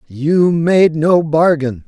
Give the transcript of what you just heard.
You made no bargain.